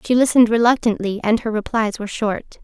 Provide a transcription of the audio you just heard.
She listened reluctantly and her replies were short.